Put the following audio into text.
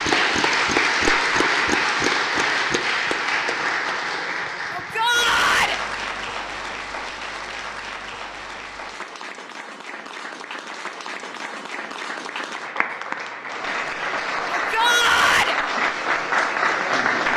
(no speech)